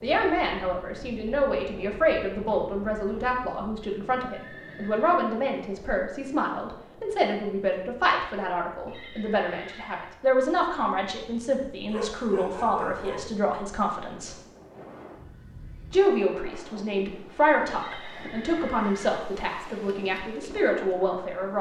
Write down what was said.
The young man, however, seemed in no way to be afraid of the bold and resolute outlaw who stood in front of him, and when Robin demanded his purse, he smiled, and said it would be better to fight for that article, and the better man should have it. There was enough comradeship and sympathy in this crude old father of his to draw his confidence. Jovial priest was named Friar Tuck, and took upon himself the task of looking after the spiritual welfare of